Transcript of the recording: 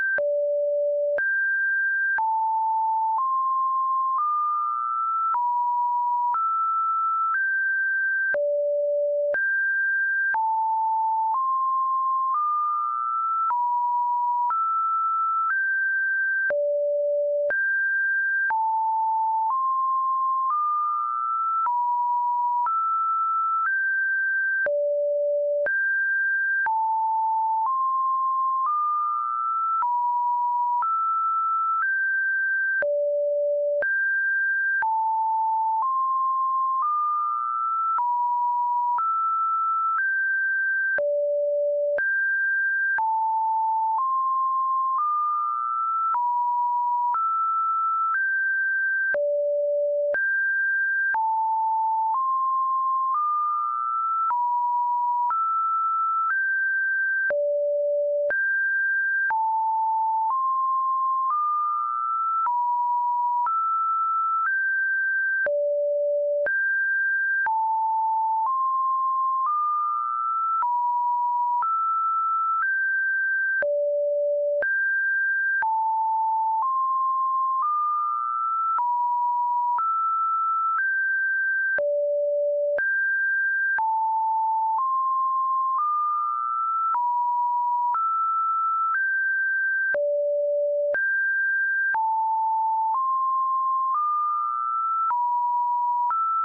(no speech)